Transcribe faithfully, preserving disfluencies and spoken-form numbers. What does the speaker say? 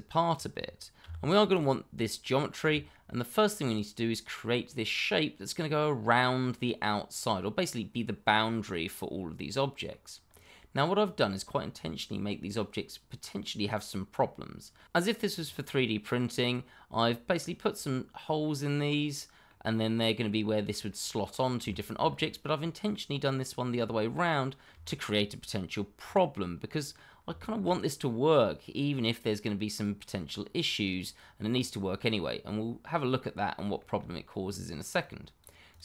apart a bit. And we are going to want this geometry, and the first thing we need to do is create this shape that's going to go around the outside, or basically be the boundary for all of these objects. Now what I've done is quite intentionally make these objects potentially have some problems. As if this was for three D printing, I've basically put some holes in these, and then they're going to be where this would slot onto different objects, but I've intentionally done this one the other way around to create a potential problem, because I kind of want this to work even if there's going to be some potential issues, and it needs to work anyway, and we'll have a look at that and what problem it causes in a second.